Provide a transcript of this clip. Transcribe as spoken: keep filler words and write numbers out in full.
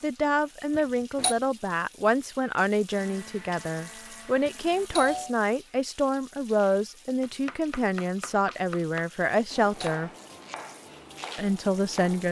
The dove and the wrinkled little bat once went on a journey together. When it came towards night, a storm arose, and the two companions sought everywhere for a shelter until the sun goes